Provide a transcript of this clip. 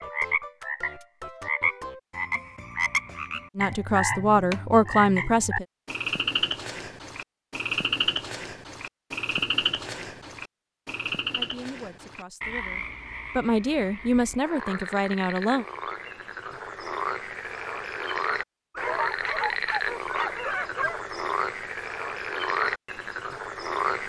Not to cross the water or climb the precipice. I'd be in the woods across the river. But my dear, you must never think of riding out alone.